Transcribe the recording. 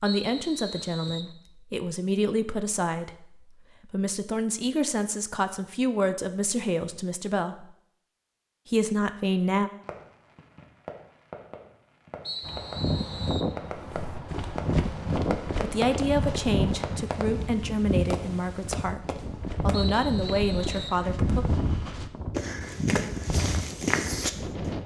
On the entrance of the gentleman, it was immediately put aside, but Mr. Thornton's eager senses caught some few words of Mr. Hale's to Mr. Bell. "He is not vain now." But the idea of a change took root and germinated in Margaret's heart, although not in the way in which her father proposed.